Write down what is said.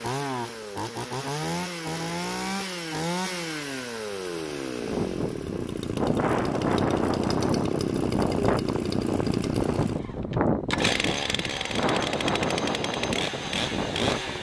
(no speech)